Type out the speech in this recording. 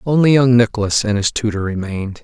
Only young Nicholas and his tutor remained.